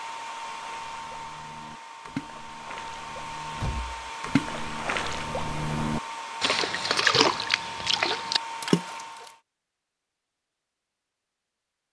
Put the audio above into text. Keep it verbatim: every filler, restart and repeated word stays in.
(no speech)